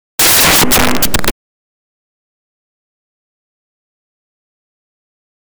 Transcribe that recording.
(no speech)